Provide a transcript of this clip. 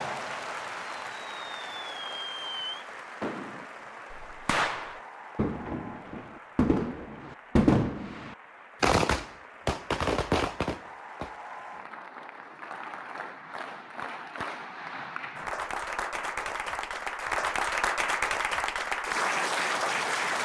(no speech)